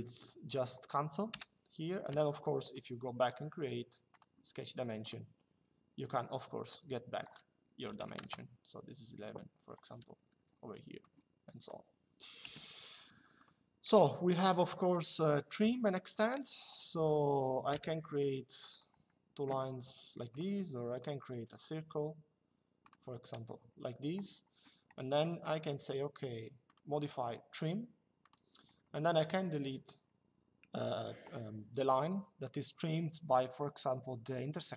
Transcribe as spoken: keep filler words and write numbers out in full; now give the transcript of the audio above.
it's just cancel here, and then of course if you go back and create sketch dimension, you can of course get back your dimension. So this is eleven, for example, over here, and so on. So we have of course uh, trim and extend. So I can create two lines like these, or I can create a circle, for example, like this, and then I can say okay, modify trim, and then I can delete uh, um, the line that is trimmed by, for example, the intersection